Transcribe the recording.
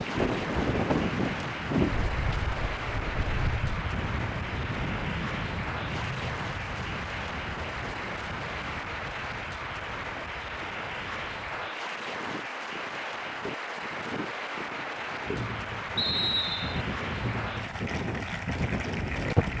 (no speech)